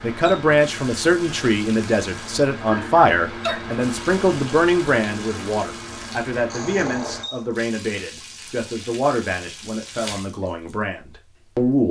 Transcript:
They cut a branch from a certain tree in the desert, set it on fire, and then sprinkled the burning brand with water. After that, the vehemence of the rain abated, just as the water vanished when it fell on the glowing brand. A rule